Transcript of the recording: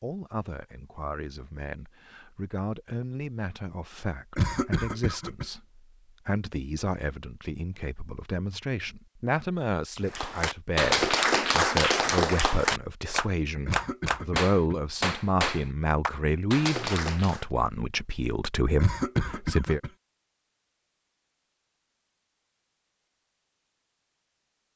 all other enquiries of men regard only matter of fact and existence, and these are evidently incapable of demonstration. Latimer slipped out of bed and searched for a weapon of dissuasion. The role of St. Martin Malgré Lui was not one which appealed to him.